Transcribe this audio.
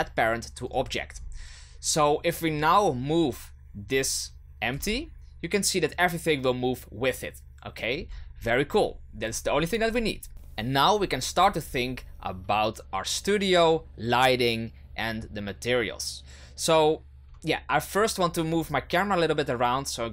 add parent to object. So if we now move this empty, you can see that everything will move with it. Okay, very cool. That's the only thing that we need. And now we can start to think about our studio, lighting, and the materials. So yeah, I first want to move my camera a little bit around, so